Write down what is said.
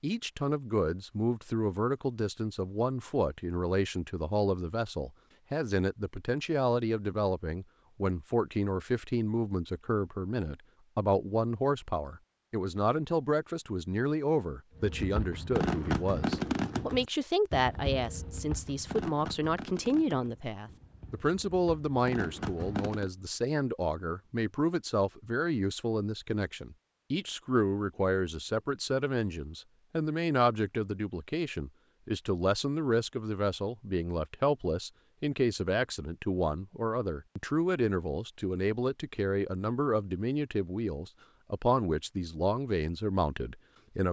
Each ton of goods moved through a vertical distance of 1 foot in relation to the hull of the vessel has in it the potentiality of developing, when 14 or 15 movements occur per minute, about 1 horsepower. It was not until breakfast was nearly over that she understood who he was. What makes you think that, I asked, since these footmarks are not continued on the path? The principle of the miner's tool, known as the sand auger, may prove itself very useful in this connection. Each screw requires a separate set of engines, and the main object of the duplication is to lessen the risk of the vessel being left helpless in case of accident to one or other. True at intervals to enable it to carry a number of diminutive wheels upon which these long vanes are mounted in a